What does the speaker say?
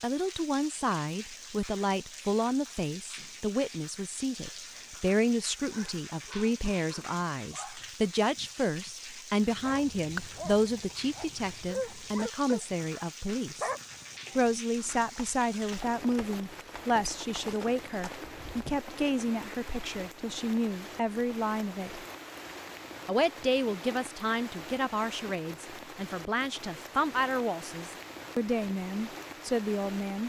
A little to one side, with the light full on the face, the witness was seated, bearing the scrutiny of 3 pairs of eyes, the judge first, and behind him those of the chief detective and the commissary of police. Rosalie sat beside her without moving, lest she should awake her, and kept gazing at her picture till she knew every line of it. A wet day will give us time to get up our charades, and for Blanche to thump at her waltzes. Good day, ma'am, said the old man.